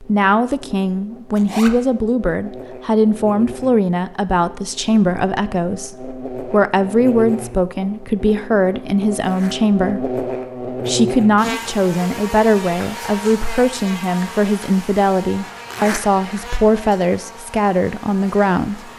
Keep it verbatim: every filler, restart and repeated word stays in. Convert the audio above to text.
Now the king, when he was a bluebird, had informed Florina about this chamber of echoes, where every word spoken could be heard in his own chamber. She could not have chosen a better way of reproaching him for his infidelity. I saw his poor feathers scattered on the ground,